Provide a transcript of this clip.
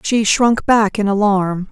She shrunk back in alarm.